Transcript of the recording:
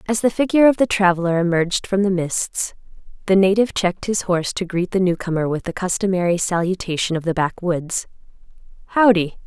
As the figure of the traveler emerged from the mists, the native checked his horse to greet the newcomer with the customary salutation of the backwoods. "Howdy,"